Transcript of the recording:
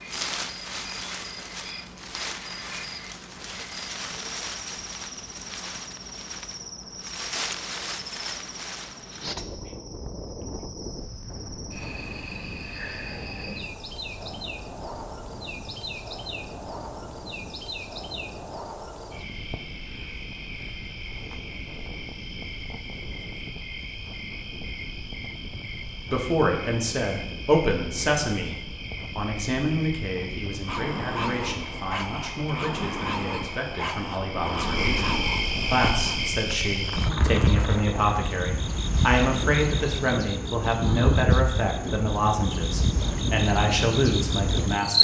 before it and said, "Open, Sesame!" On examining the cave, he was in great admiration to find much more riches than he had expected from Ali Baba's creation. "Alas," said she, taking it from the apothecary, "I am afraid that this remedy will have no better effect than the lozenges, and that I shall lose my good master."